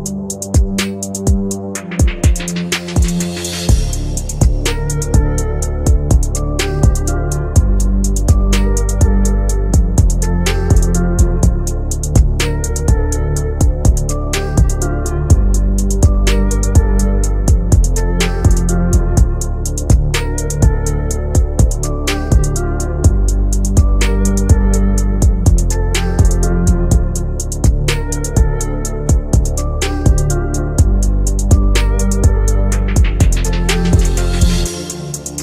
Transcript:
(no speech)